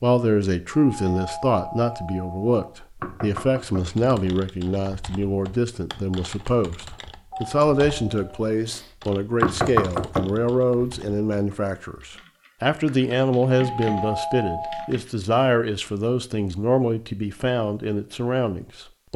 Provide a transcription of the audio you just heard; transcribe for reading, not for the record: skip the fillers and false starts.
While there is a truth in this thought not to be overlooked, the effects must now be recognized to be more distant than was supposed. Consolidation took place on a great scale in railroads and in manufacturers. After the animal has been thus fitted, its desire is for those things normally to be found in its surroundings.